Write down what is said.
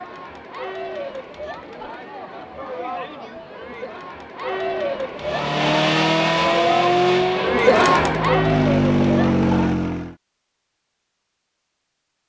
(no speech)